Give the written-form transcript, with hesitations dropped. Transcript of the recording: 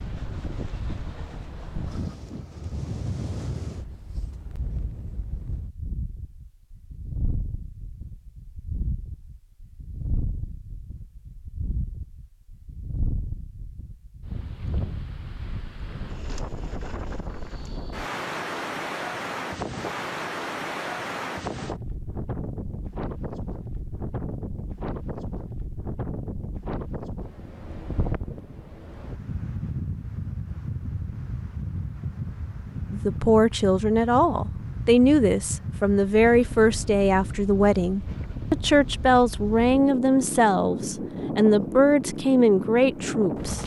The poor children at all. They knew this from the very first day after the wedding. The church bells rang of themselves, and the birds came in great troops.